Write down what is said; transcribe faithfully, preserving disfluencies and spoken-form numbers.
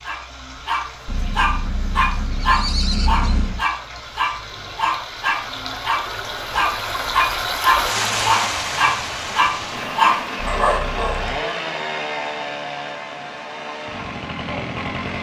(no speech)